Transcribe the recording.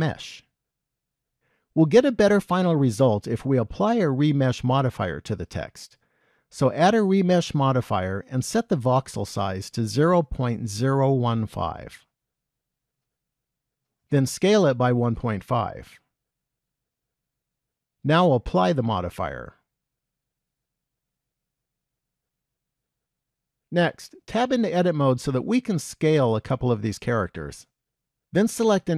mesh. We'll get a better final result if we apply a remesh modifier to the text. So add a remesh modifier and set the voxel size to 0.015. Then scale it by 1.5. Now apply the modifier. Next, tab into edit mode so that we can scale a couple of these characters. Then select an